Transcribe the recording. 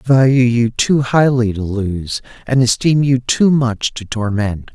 value you too highly to lose, and esteem you too much to torment.